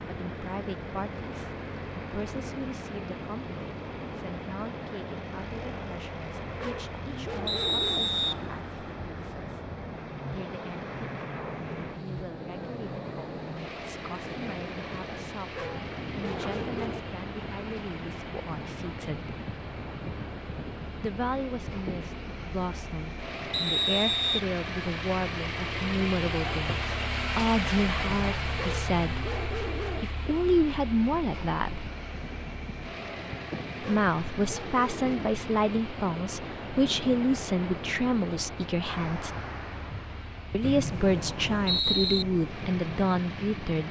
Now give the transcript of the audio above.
but in private parties, the persons who received the compliment sent pound cake and other refreshments, which each one helped themselves as he pleases. Near the end of the picnic, you will regularly call "It's customary to have a supper," and the gentlemen stand behind the ladies who are seated. The valley was a mist of blossom, and the air thrilled with the warbling of innumerable birds. "Ah, dear heart," he said, "if only we had more like that!" Mouth was fastened by sliding tongues, which he loosened with tremulous, eager hands. The earliest birds chimed through the wood, and the dawn glittered